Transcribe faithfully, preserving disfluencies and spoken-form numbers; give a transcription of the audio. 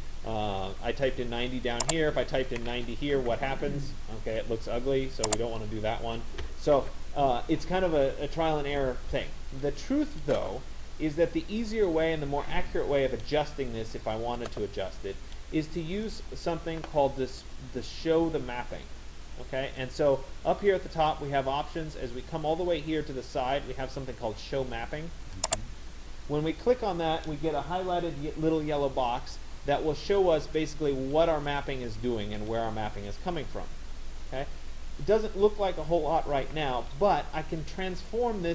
Uh, I typed in ninety down here. If I typed in ninety here, what happens? Okay, it looks ugly, so we don't want to do that one. So uh, it's kind of a, a trial and error thing. The truth, though, is that the easier way and the more accurate way of adjusting this, if I wanted to adjust it, is to use something called this, the show the mapping. Okay, and so up here at the top we have options. As we come all the way here to the side, we have something called show mapping. Mm-hmm. When we click on that, we get a highlighted ye little yellow box that will show us basically what our mapping is doing and where our mapping is coming from. Okay, it doesn't look like a whole lot right now, but I can transform this